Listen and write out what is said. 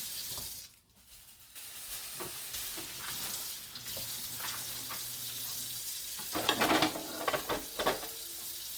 (no speech)